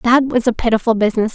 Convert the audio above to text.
That was a pitiful business